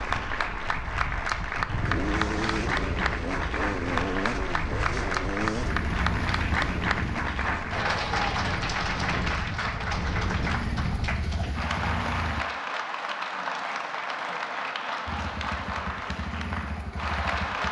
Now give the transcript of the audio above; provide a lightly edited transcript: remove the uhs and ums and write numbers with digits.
(no speech)